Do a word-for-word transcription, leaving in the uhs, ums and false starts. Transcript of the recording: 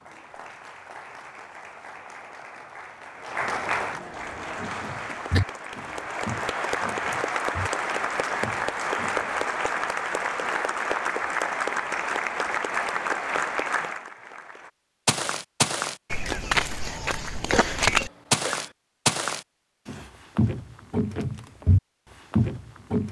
(no speech)